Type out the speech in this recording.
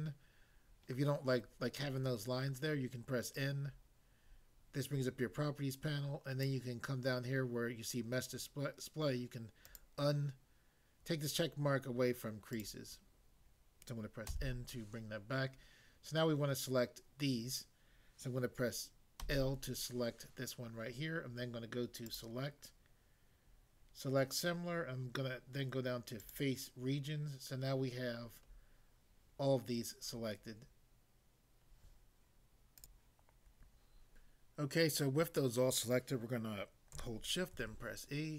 If you don't like having those lines there, you can press N. This brings up your properties panel, and then you can come down here where you see mesh display. You can take this check mark away from creases. So I'm going to press N to bring that back. So now we want to select these. So I'm going to press L to select this one right here. I'm then going to go to select similar. I'm going to then go down to face regions. So now we have all of these selected. Okay, so with those all selected, we're going to hold Shift and press E.